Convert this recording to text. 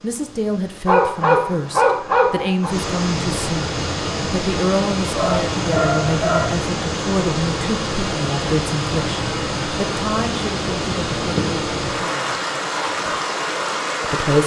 Mrs. Dale had felt from the first that Ames was going too soon, that the Earl and his father together were making an effort to cure the wound too quickly after its infliction, that time should have been given to the